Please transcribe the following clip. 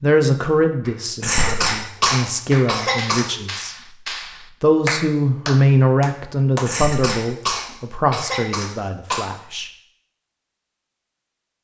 There is a Charybdis in poverty, and a Scylla in riches. Those who remain erect under the thunderbolt are prostrated by the flash.